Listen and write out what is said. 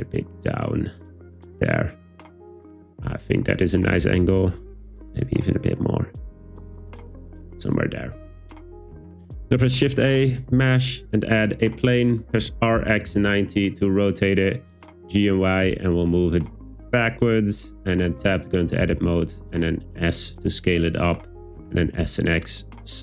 a bit down there. I think that is a nice angle, maybe even a bit more, somewhere there. Now press Shift A, mesh, and add a plane. Press RX90 to rotate it, G and Y, and we'll move it backwards, and then tap to go into edit mode, and then S to scale it up, and then S and X